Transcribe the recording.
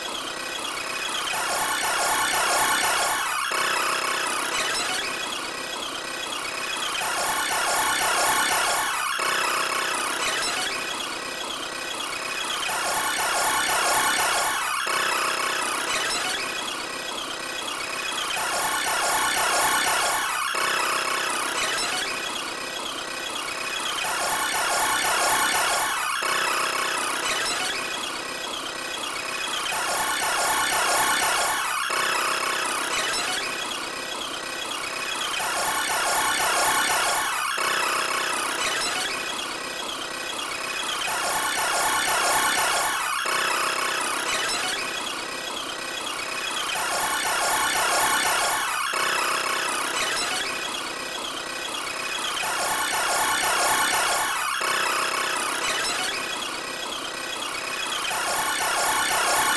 (no speech)